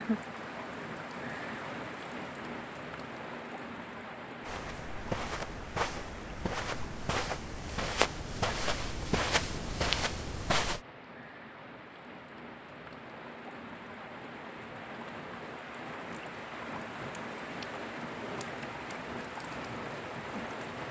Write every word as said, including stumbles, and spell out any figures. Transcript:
(no speech)